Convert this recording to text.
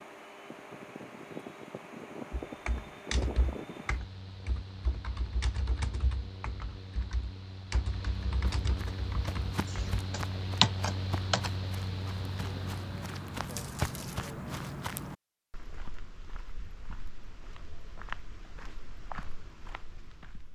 (no speech)